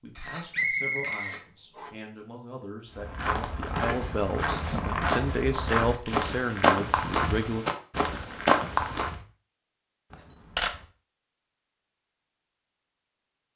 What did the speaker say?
We passed by several islands, and among others that called the Isle of Bells, 10 days' sail from Serendib to Regula.